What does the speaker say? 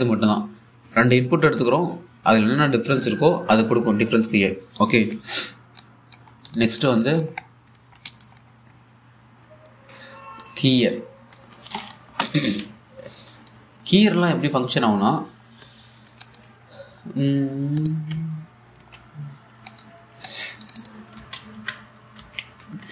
மட்டும்தான். 2 இன்புட் எடுத்துக்கிறோம், அதில் என்னென்ன டிஃப்ரென்ஸ் இருக்கோ அது கொடுக்கும், டிஃப்ரென்ஸ் கிளியர். ஓகே, நெக்ஸ்ட்டு வந்து கீயர். கீயர்லாம் எப்படி ஃபங்க்ஷன் ஆகும்னா,